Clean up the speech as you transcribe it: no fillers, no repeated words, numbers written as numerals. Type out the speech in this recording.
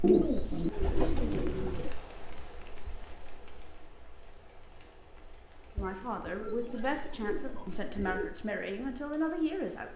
My father, with the best chance of being sent to Margaret's marrying until another year is out.